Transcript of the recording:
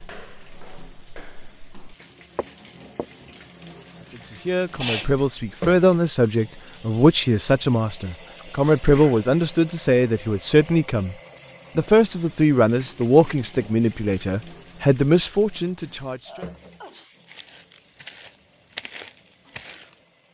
To hear Comrade Preble speak further on the subject of which he is such a master, Comrade Preble was understood to say that he would certainly come. The first of the three runners, the walking stick manipulator, had the misfortune to charge straight.